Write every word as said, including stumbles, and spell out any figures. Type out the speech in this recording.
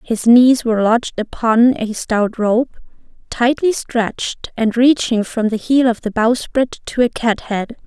His knees were lodged upon a stout rope, tightly stretched and reaching from the heel of the bowsprit to a cathead.